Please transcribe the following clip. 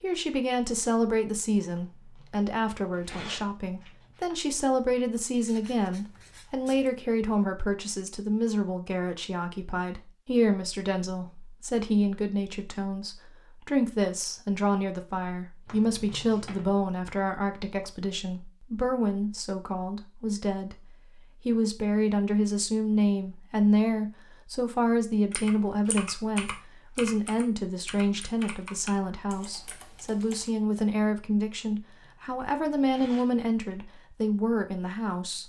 Here she began to celebrate the season, and afterwards went shopping. Then she celebrated the season again, and later carried home her purchases to the miserable garret she occupied. "Here, Mr. Denzil," said he in good-natured tones, "drink this, and draw near the fire. You must be chilled to the bone after our Arctic expedition." Berwin, so called, was dead. He was buried under his assumed name, and there, so far as the obtainable evidence went, was an end to the strange tenant of the silent house, said Lucien with an air of conviction. However the man and woman entered, they were in the house.